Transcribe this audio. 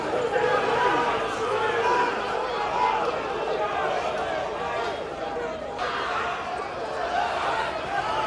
(no speech)